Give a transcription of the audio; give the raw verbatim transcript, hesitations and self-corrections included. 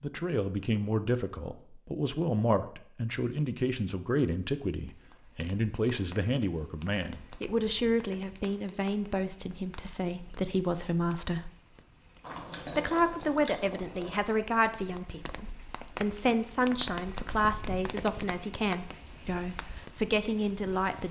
The trail became more difficult but was well marked and showed indications of great antiquity, and in places the handiwork of man. It would assuredly have been a vain boast in him to say that he was her master. The clerk of the weather evidently has a regard for young people, and sends sunshine for class days as often as he can. No, forgetting in delight the